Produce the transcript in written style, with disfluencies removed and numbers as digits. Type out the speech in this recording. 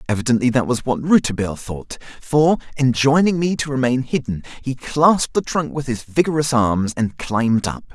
Evidently that was what Rouletabille thought, for, enjoining me to remain hidden, he clasped the trunk with his vigorous arms and climbed up.